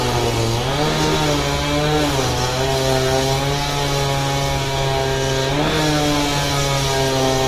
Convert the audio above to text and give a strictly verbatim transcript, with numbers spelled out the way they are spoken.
(no speech)